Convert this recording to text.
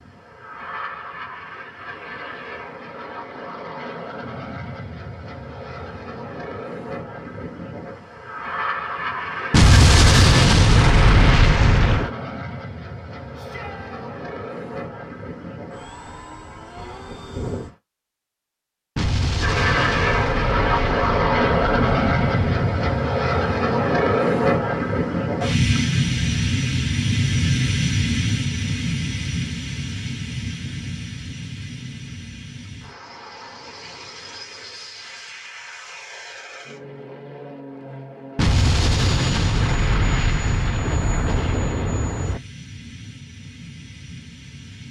(no speech)